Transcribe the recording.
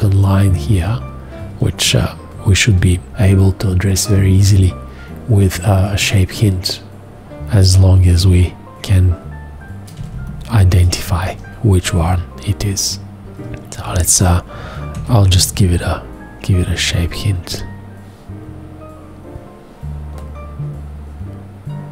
certain line here, which we should be able to address very easily with a shape hint, as long as we can identify which one it is. So let's I'll just give it a shape hint.